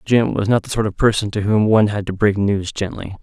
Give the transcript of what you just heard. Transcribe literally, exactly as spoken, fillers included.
Jim was not the sort of person to whom one had to break news gently.